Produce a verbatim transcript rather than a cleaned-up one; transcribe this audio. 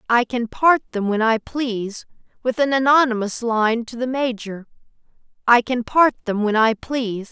I can part them when I please with an anonymous line to the Major. I can part them when I please